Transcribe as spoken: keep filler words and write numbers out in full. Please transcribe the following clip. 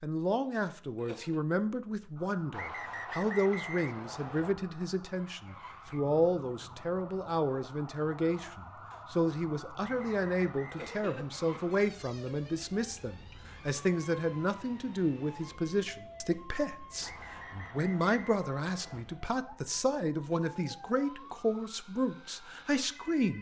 and long afterwards he remembered with wonder how those rings had riveted his attention through all those terrible hours of interrogation, so that he was utterly unable to tear himself away from them and dismiss them as things that had nothing to do with his position. Stick pets. And when my brother asked me to pat the side of one of these great coarse roots, I screamed